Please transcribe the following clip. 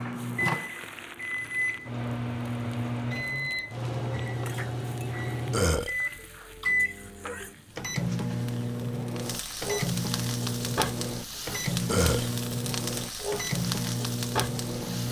(no speech)